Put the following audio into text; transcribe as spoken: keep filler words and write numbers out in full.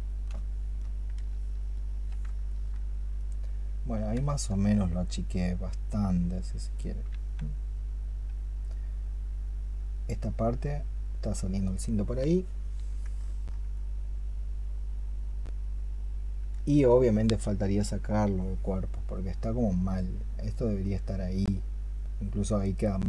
Bueno, ahí más o menos lo achiqué bastante, si se quiere. Esta parte está saliendo el cinto por ahí. Y obviamente faltaría sacarlo del cuerpo porque está como mal. Esto debería estar ahí. Incluso ahí queda